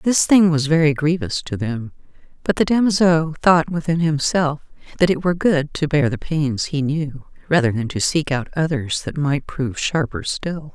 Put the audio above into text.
This thing was very grievous to them, but the damoiseau thought within himself that it were good to bear the pains he knew, rather than to seek out others that might prove sharper still.